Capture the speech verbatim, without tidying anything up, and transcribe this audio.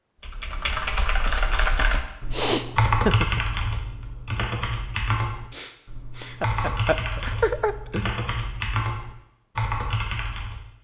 (no speech)